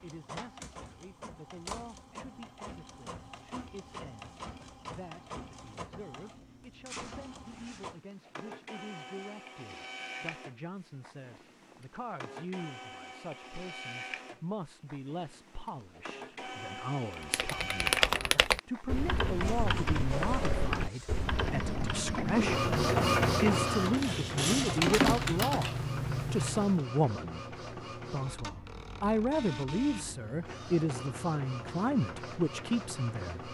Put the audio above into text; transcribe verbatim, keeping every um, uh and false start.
It is necessary that the law should be adequate to its end, that, if it be observed, it shall prevent the evil against which it is directed. Doctor Johnson said, the cards used by such persons must be less polished than ours to permit the law to be modified at discretion is to leave the community without law to some woman. Boswell. I rather believe, sir, it is the fine climate which keeps him there.